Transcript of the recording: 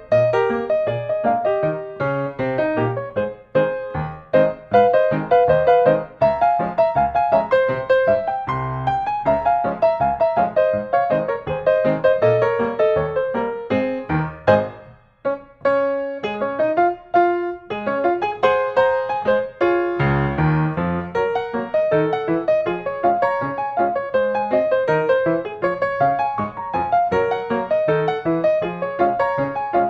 (no speech)